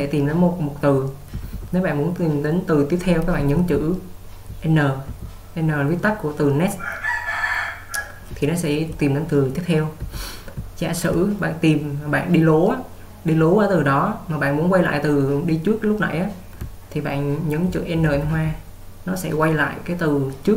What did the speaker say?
để tìm đến một từ. Nếu bạn muốn tìm đến từ tiếp theo, các bạn nhấn chữ N là viết tắt của từ next, thì nó sẽ tìm đến từ tiếp theo. Giả sử bạn đi lố ở từ đó mà bạn muốn quay lại từ đi trước lúc nãy á, thì bạn nhấn chữ N in hoa, nó sẽ quay lại cái từ trước